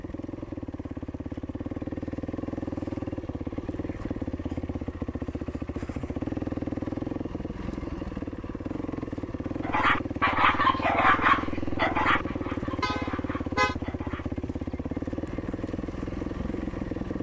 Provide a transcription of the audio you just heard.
(no speech)